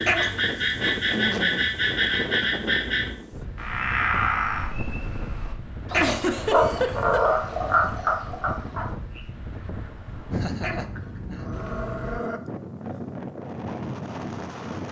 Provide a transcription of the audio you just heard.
(no speech)